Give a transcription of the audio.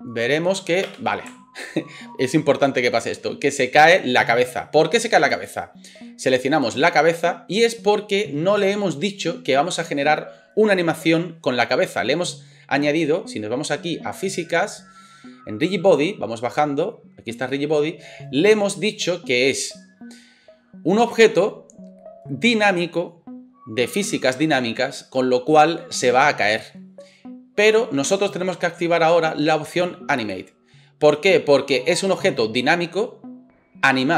veremos que, vale, es importante que pase esto, que se cae la cabeza. ¿Por qué se cae la cabeza? Seleccionamos la cabeza y es porque no le hemos dicho que vamos a generar una animación con la cabeza. Le hemos añadido, si nos vamos aquí a físicas, en Rigid Body, vamos bajando, aquí está Rigid Body, le hemos dicho que es un objeto dinámico de físicas dinámicas, con lo cual se va a caer. Pero nosotros tenemos que activar ahora la opción Animate. ¿Por qué? Porque es un objeto dinámico, animado.